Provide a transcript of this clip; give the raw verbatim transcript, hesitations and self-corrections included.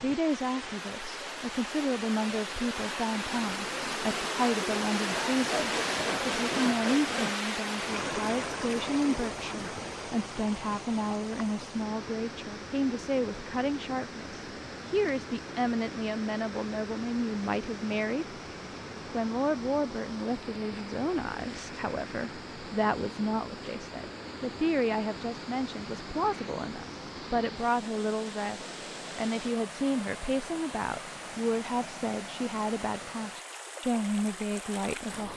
Three days after this, a considerable number of people downtown, at the height of the London season, were taking morning train down to a quiet station in Berkshire and spent half an hour in a small grey church. Came to say with cutting sharpness, "Here is the eminently amenable nobleman you might have married." When Lord Warburton lifted his own eyes, however, that was not what they said. The theory I have just mentioned was plausible enough, but it brought her little rest, and if you had seen her pacing about, you would have said she had a bad conscience. Shone in the vague light of a